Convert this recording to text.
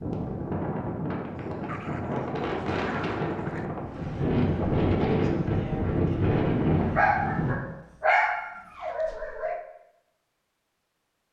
(no speech)